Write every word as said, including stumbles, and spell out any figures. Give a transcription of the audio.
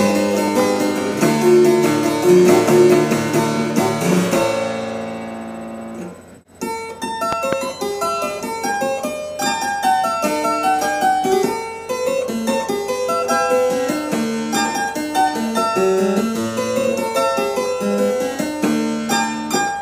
(no speech)